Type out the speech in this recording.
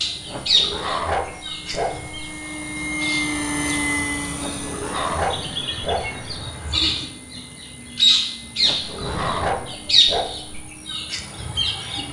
(no speech)